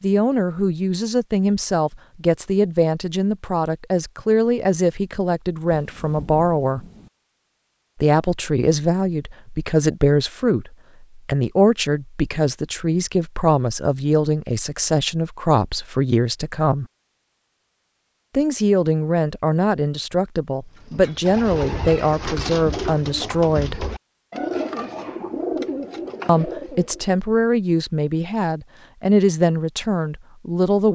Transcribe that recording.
The owner who uses a thing himself gets the advantage in the product as clearly as if he collected rent from a borrower. The apple tree is valued because it bears fruit, and the orchard because the trees give promise of yielding a succession of crops for years to come. Things yielding rent are not indestructible, but generally they are preserved undestroyed. Its temporary use may be had, and it is then returned, little the